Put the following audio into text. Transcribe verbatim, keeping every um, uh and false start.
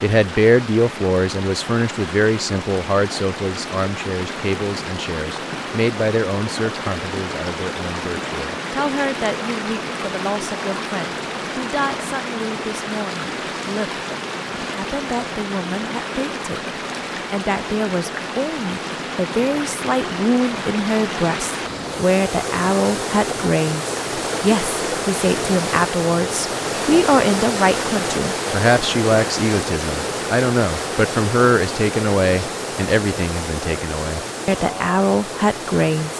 It had bare deal floors and was furnished with very simple hard sofas, armchairs, tables, and chairs, made by their own serf carpenters out of their own birchwood. Tell her that you weep for the loss of your friend, who died suddenly this morning. Look, it happened that the woman had fainted, and that there was only a very slight wound in her breast, where the arrow had grazed. Yes, he said to him afterwards, we are in the right country. Perhaps she lacks egotism. I don't know, but from her is taken away, and everything has been taken away. Where the arrow had grazed.